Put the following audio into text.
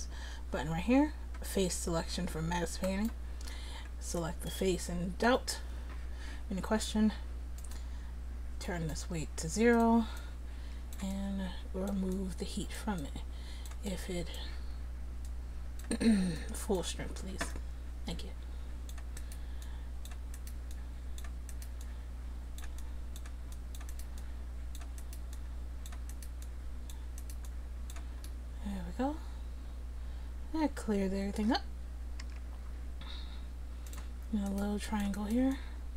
button right here, face selection from Mattis Painting. Select the face in doubt, in question, turn this weight to 0, and remove the heat from it. If it full strength, please. Thank you. There we go. That cleared everything up. And a little triangle here.